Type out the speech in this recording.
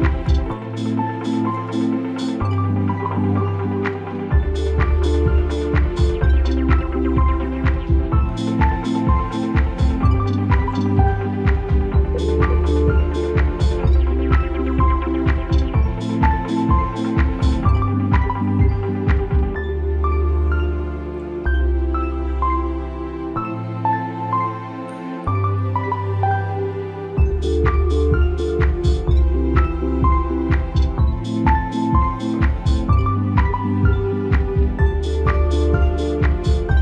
(no speech)